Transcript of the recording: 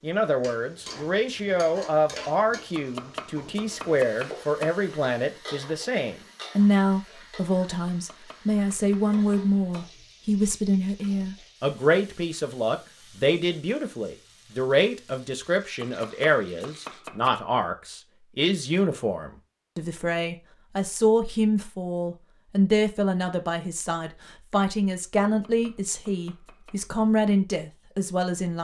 In other words, the ratio of r cubed to t squared for every planet is the same. And now, of all times, may I say one word more? He whispered in her ear. A great piece of luck. They did beautifully. The rate of description of areas, not arcs, is uniform. To the fray, I saw him fall, and there fell another by his side, fighting as gallantly as he, his comrade in death as well as in life.